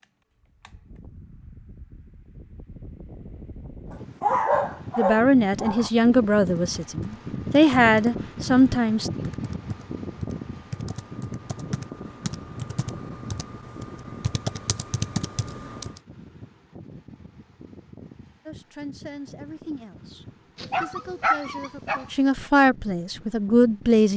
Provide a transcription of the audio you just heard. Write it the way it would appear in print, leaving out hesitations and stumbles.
The baronet and his younger brother were sitting. They had sometimes transcends everything else. The physical pleasure of approaching a fireplace with a good blazing